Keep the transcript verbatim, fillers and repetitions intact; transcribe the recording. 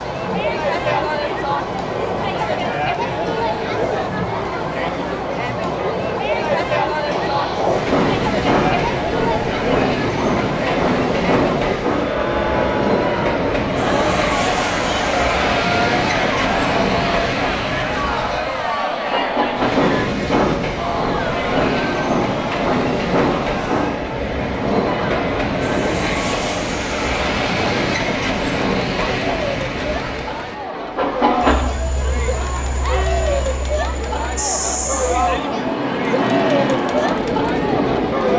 (no speech)